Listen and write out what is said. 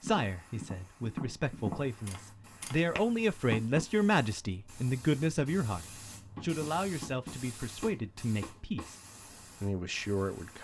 "Sire," he said, with respectful playfulness, "they are only afraid lest your majesty, in the goodness of your heart, should allow yourself to be persuaded to make peace." And he was sure it would come.